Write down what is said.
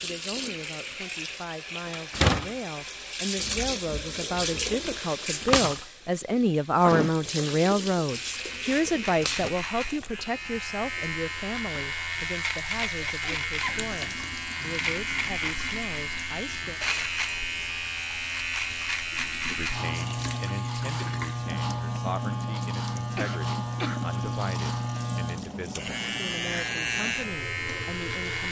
It is only about 25 miles by rail, and this railroad was about as difficult to build as any of our mountain railroads. Here is advice that will help you protect yourself and your family against the hazards of winter storms, blizzards, heavy snows, ice storms. To retain and intended to retain their sovereignty in its integrity, undivided and indivisible. To an American company and the income